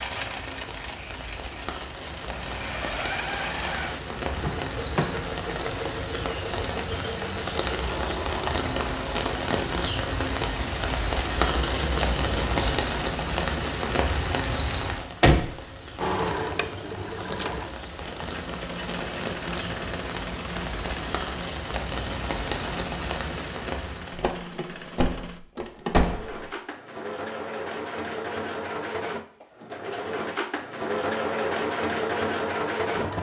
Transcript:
(no speech)